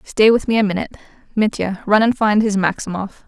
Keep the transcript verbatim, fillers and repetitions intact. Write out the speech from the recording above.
Stay with me a minute. Mitya, run and find his Maximov.